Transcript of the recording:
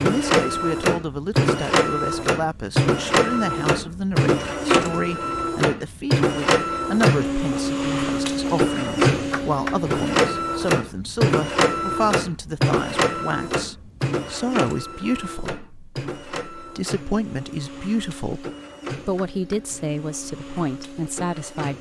In this case, we are told of a little statue of Aesculapius, which stood in the house of the narrator story, and at the feet of which a number of pence had been placed as offerings, while other coins, some of them silver, were fastened to the thighs with wax. Sorrow is beautiful. Disappointment is beautiful. But what he did say was to the point and satisfied